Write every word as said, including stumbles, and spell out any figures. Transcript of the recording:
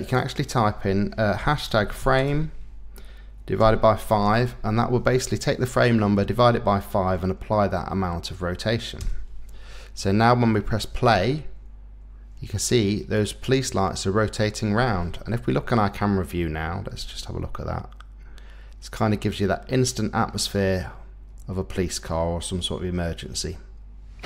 you can actually type in uh, hashtag frame divided by five, and that will basically take the frame number, divide it by five, and apply that amount of rotation. So now when we press play, you can see those police lights are rotating round. And if we look on our camera view now, let's just have a look at that. It kind of gives you that instant atmosphere of a police car or some sort of emergency.